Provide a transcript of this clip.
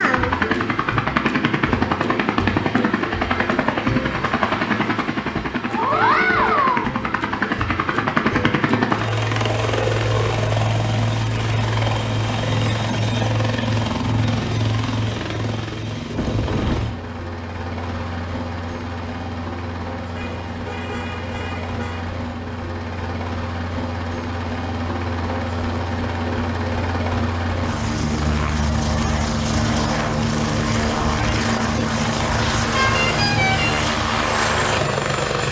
(no speech)